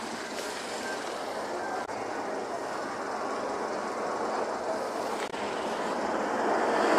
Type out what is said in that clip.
(no speech)